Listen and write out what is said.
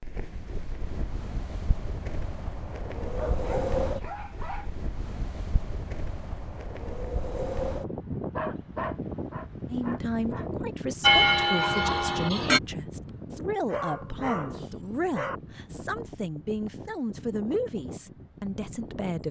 Time, quite respectful suggestion of interest. Thrill upon thrill. Something being filmed for the movies. Incandescent bed